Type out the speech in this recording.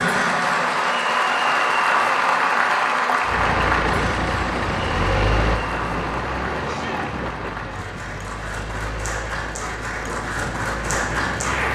(no speech)